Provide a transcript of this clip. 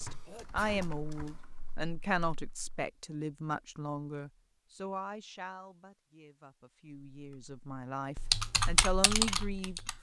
I am old, and cannot expect to live much longer, so I shall but give up a few years of my life, and shall only grieve